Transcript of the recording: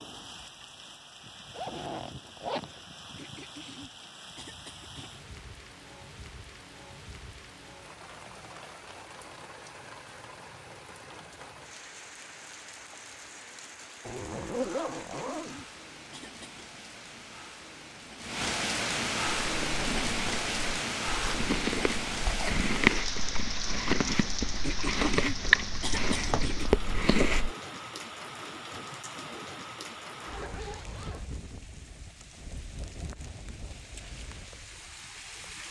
(no speech)